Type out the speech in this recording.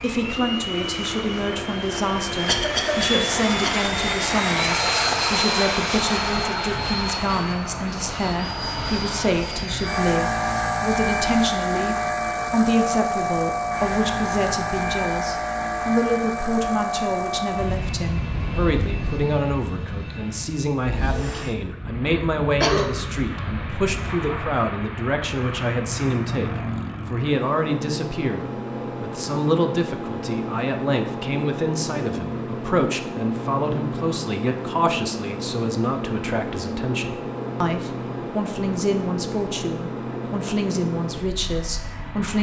If he clung to it, he should emerge from disaster, he should ascend again to the sunlight, he should let the bitter water drip from his garments and his hair, he was saved, he should live. Was it intentionally, on the inseparable, of which Cosette had been jealous, on the little portmanteau which never left him? Hurriedly putting on an overcoat and seizing my hat and cane, I made my way into the street and pushed through the crowd in the direction which I had seen him take, for he had already disappeared. With some little difficulty I at length came within sight of him, approached and followed him closely yet cautiously so as not to attract his attention. Life, one flings in one's fortune, one flings in one's riches, one flings